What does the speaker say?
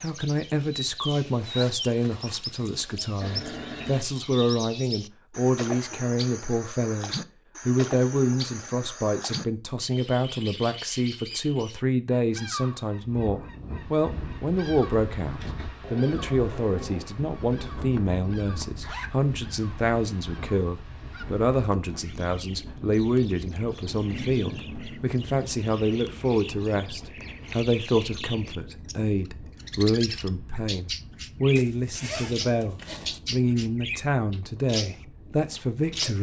How can I ever describe my first day in the hospital at Scutari? Vessels were arriving and orderlies carrying the poor fellows, who with their wounds and frostbites had been tossing about on the Black Sea for 2 or 3 days and sometimes more. Well, when the war broke out, the military authorities did not want female nurses. Hundreds and thousands were killed, but other hundreds and thousands lay wounded and helpless on the field. We can fancy how they looked forward to rest, how they thought of comfort, aid, relief from pain. Willie, listen to the bell, ringing in the town today. That's for victory.